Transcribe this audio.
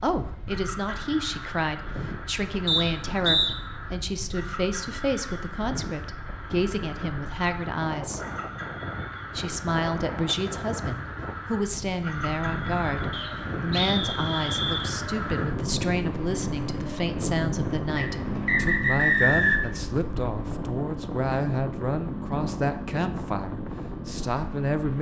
"Oh, it is not he!" she cried, shrinking away in terror, and she stood face to face with the conscript, gazing at him with haggard eyes. She smiled at Brigitte's husband, who was standing there on guard. The man's eyes looked stupid with the strain of listening to the faint sounds of the night. "Took my gun and slipped off towards where I had run across that campfire, stopping every